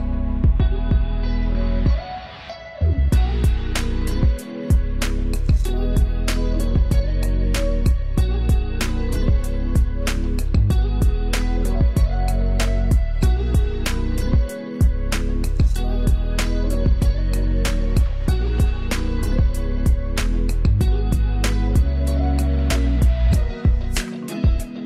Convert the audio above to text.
(no speech)